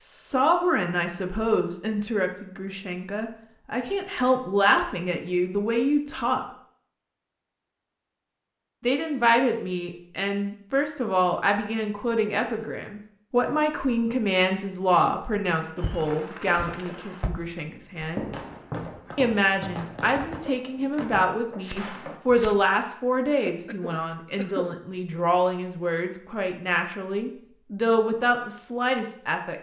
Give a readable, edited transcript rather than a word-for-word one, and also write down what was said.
Sovereign, I suppose, interrupted Grushenka. I can't help laughing at you, the way you talk. They'd invited me, and first of all, I began quoting epigram. What my queen commands is law, pronounced the Pole, gallantly kissing Grushenka's hand. Imagine, I've been taking him about with me for the last 4 days, he went on, indolently drawling his words quite naturally, though without the slightest affectation.